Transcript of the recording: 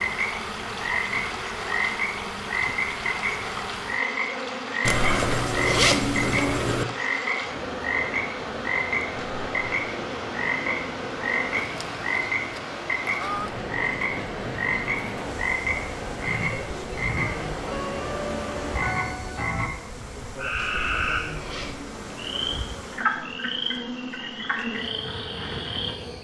(no speech)